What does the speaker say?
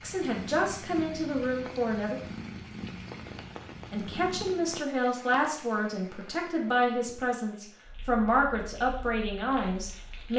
Jackson had just come into the room corner, and catching Mr. Hale's last words and protected by his presence from Margaret's upbraiding eyes,